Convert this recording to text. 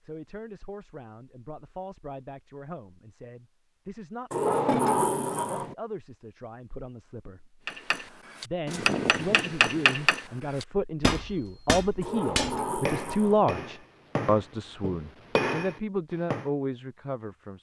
So he turned his horse round and brought the false bride back to her home and said, "This is not let the other sister try and put on the slipper." Then he went to his room and got her foot into the shoe, all but the heel, which was too large. Caused a swoon. And that people do not always recover from